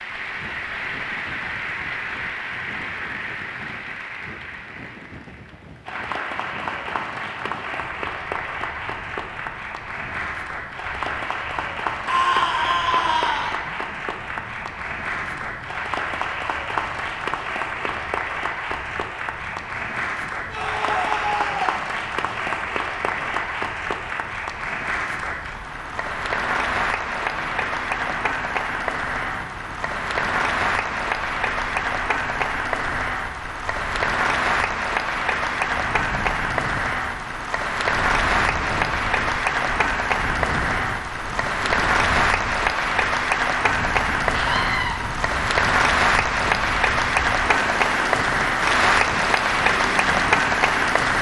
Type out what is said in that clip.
(no speech)